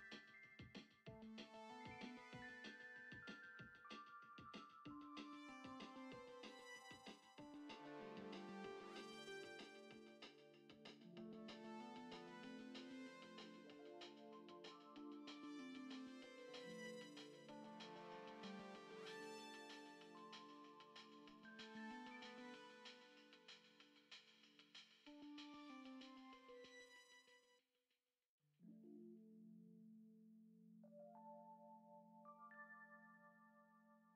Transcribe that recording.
(no speech)